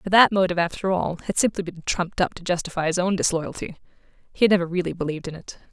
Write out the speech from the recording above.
But that motive, after all, had simply been trumped up to justify his own disloyalty. He had never really believed in it.